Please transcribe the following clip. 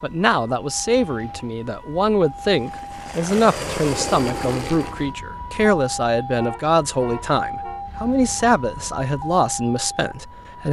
But now that was savory to me that one would think is enough to turn the stomach of a brute creature. Careless I had been of God's holy time. How many Sabbaths I had lost and misspent,